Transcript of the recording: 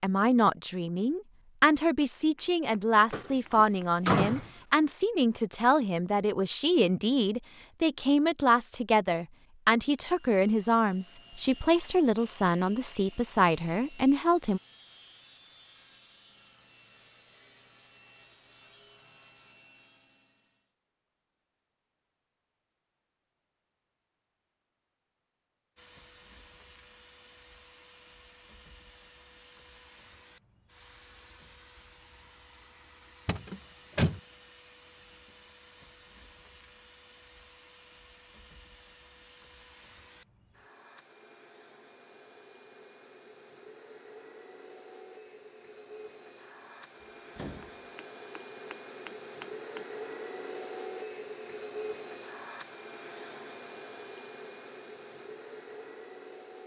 am I not dreaming? And her beseeching and lastly fawning on him, and seeming to tell him that it was she indeed, they came at last together, and he took her in his arms. She placed her little son on the seat beside her, and held him.